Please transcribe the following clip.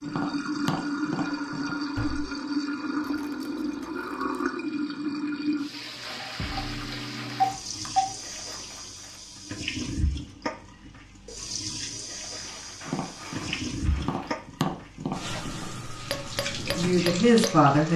You to his father.